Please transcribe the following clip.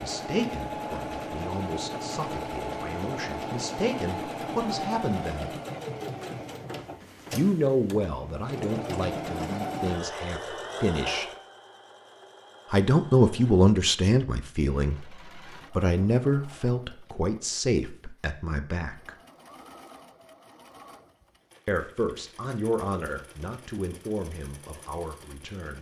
Mistaken? He almost suffocated by emotion. Mistaken? What has happened then? You know well that I don't like to leave things half-finished. I don't know if you will understand my feeling, but I never felt quite safe at my back. First, on your honor, not to inform him of our return.